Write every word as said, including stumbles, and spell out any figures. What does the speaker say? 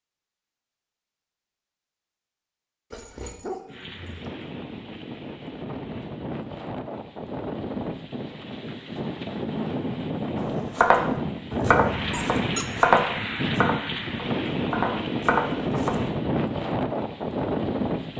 (no speech)